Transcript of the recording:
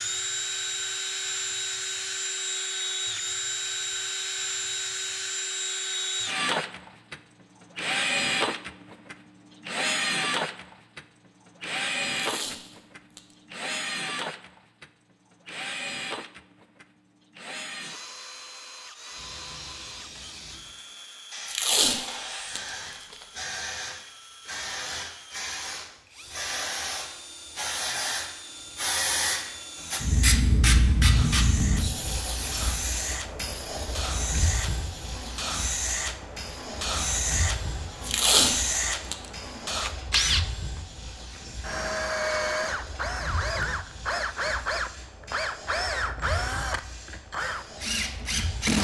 (no speech)